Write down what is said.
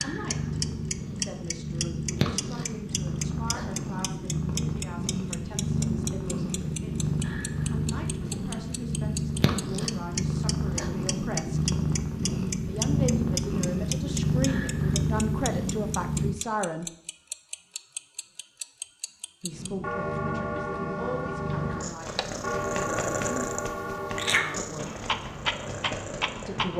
Good night, said Mr. Root. She got into a Sparta class with enthusiasm for Tennyson's Idylls of the King. And night was a person who spent his time going around succoring the oppressed. The young lady Medea emitted a scream that would have done credit to a factory siren. He spoke with Richard, always characterized.